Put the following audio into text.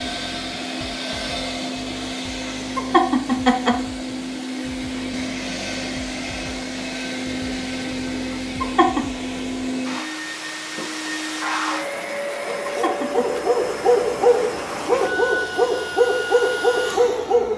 (no speech)